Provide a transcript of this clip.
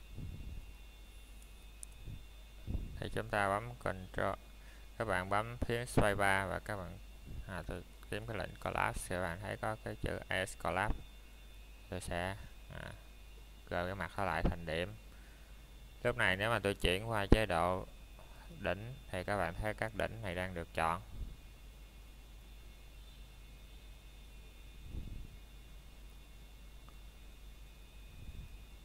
thì chúng ta bấm Ctrl, các bạn bấm phím xoay 3 và các bạn kiếm cái lệnh collapse thì các bạn thấy có cái chữ S collapse, tôi sẽ gợi cái mặt nó lại thành điểm. Lúc này nếu mà tôi chuyển qua chế độ đỉnh thì các bạn thấy các đỉnh này đang được chọn.